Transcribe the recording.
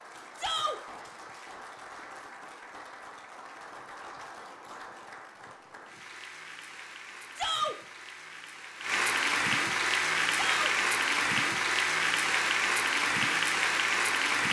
(no speech)